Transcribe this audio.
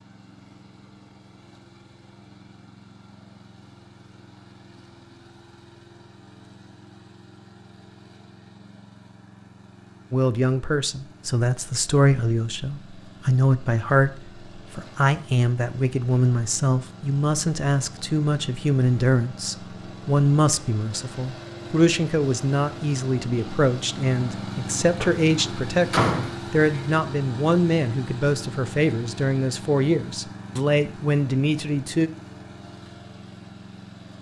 Willed young person. So that's the story, Alyosha. I know it by heart, for I am that wicked woman myself. You mustn't ask too much of human endurance. One must be merciful. Grushenka was not easily to be approached, and, except her aged protector, there had not been one man who could boast of her favors during those 4 years. Late when Dmitri took...